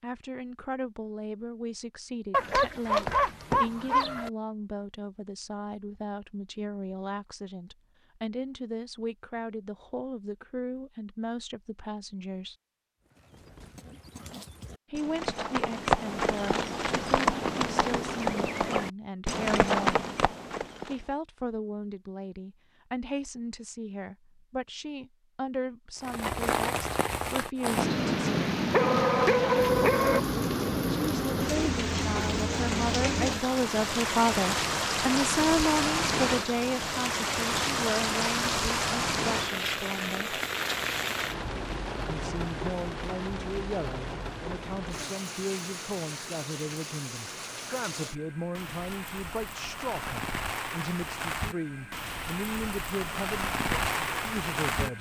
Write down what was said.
After incredible labor, we succeeded at length in getting the longboat over the side without material accident, and into this we crowded the whole of the crew and most of the passengers. He went to the ex-emperor to bid he still seemed clean and careworn. He felt for the wounded lady, and hastened to see her, but she, under some pretext, refused to see her. She was the favorite child of her mother as well as of her father, and the ceremonies for the day of consecration were arranged with especial splendor. He seen corn turning to a yellow on account of some fields of corn scattered over the kingdom. France appeared more inclining to a bright straw colour, intermixed with green, and England appeared covered with beautiful birds.